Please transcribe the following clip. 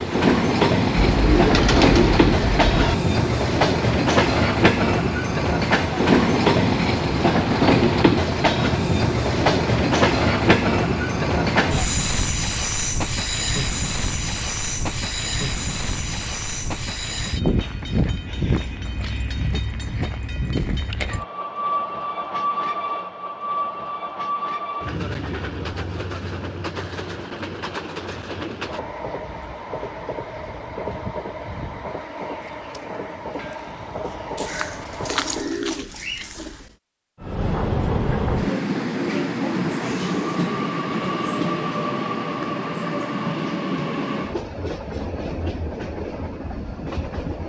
(no speech)